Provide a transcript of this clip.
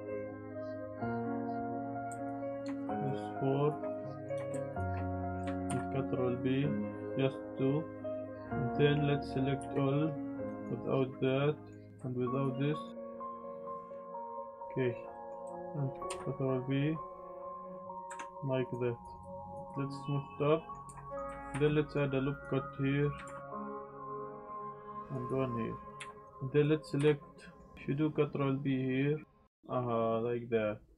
S4 and Ctrl B just to, and then let's select all without that and without this. Okay, and Ctrl B like that. Let's smooth it up. Then let's add a loop cut here and one here. And then let's select Shadow, Ctrl B here, like that.